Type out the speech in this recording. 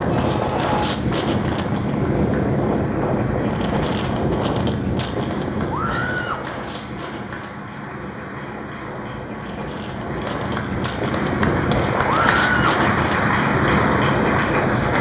(no speech)